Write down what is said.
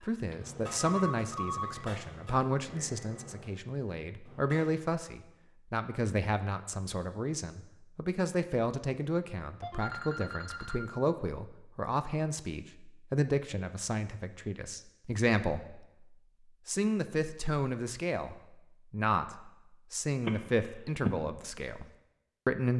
Truth is that some of the niceties of expression upon which insistence is occasionally laid are merely fussy, not because they have not some sort of reason, but because they fail to take into account the practical difference between colloquial or offhand speech and the diction of a scientific treatise. Example: sing the 5th tone of the scale, not sing the 5th interval of the scale. Written in